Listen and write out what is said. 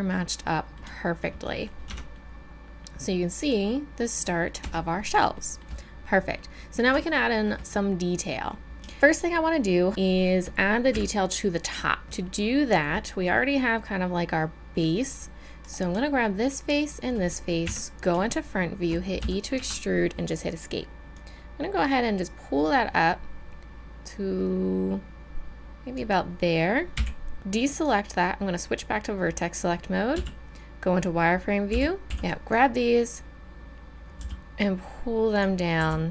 matched up perfectly. So you can see the start of our shelves. Perfect. So now we can add in some detail. First thing I want to do is add the detail to the top. To do that, we already have kind of like our base. So I'm going to grab this face and this face, go into front view, hit E to extrude, and just hit escape. I'm going to go ahead and just pull that up to maybe about there. Deselect that. I'm going to switch back to vertex select mode, go into wireframe view. Yeah, grab these and pull them down